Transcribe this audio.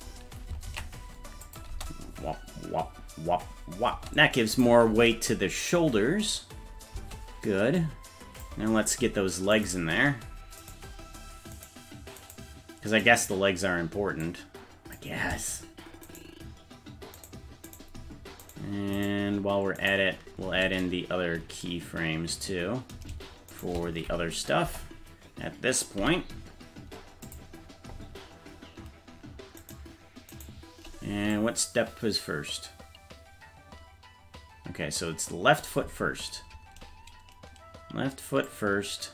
Wop, wop, wop, wop. That gives more weight to the shoulders. Good. Now let's get those legs in there. Because I guess the legs are important. I guess. And while we're at it, we'll add in the other keyframes too for the other stuff. At this point. And what step is first? Okay, so it's the left foot first. Left foot first.